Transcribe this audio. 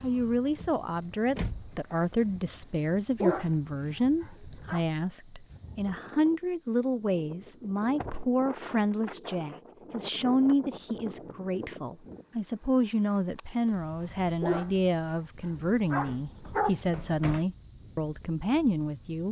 Are you really so obdurate that Arthur despairs of your conversion?" I asked. "In 100 little ways my poor friendless Jack has shown me that he is grateful." "I suppose you know that Penrose had an idea of converting me," he said suddenly. "Old companion with you.